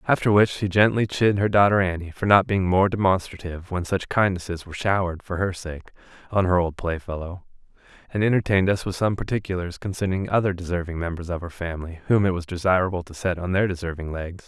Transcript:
after which she gently chid her daughter Annie for not being more demonstrative when such kindnesses were showered, for her sake, on her old playfellow, and entertained us with some particulars concerning other deserving members of her family, whom it was desirable to set on their deserving legs,